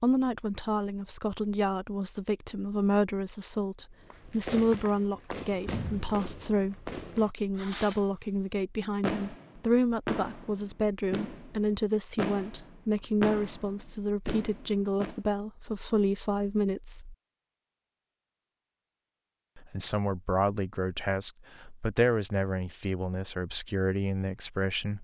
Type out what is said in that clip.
On the night when Tarling of Scotland Yard was the victim of a murderous assault, Mr. Milburn unlocked the gate and passed through, locking and double-locking the gate behind him. The room at the back was his bedroom, and into this he went, making no response to the repeated jingle of the bell for fully 5 minutes. And some were broadly grotesque, but there was never any feebleness or obscurity in the expression.